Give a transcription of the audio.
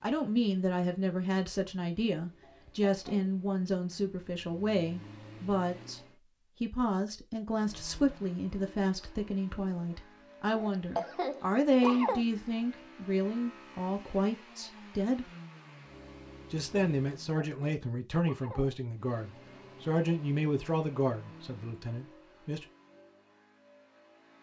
I don't mean that I have never had such an idea, just in one's own superficial way, but... He paused and glanced swiftly into the fast-thickening twilight. I wonder, are they, do you think, really all quite dead? Just then they met Sergeant Latham returning from posting the guard. Sergeant, you may withdraw the guard, said the lieutenant.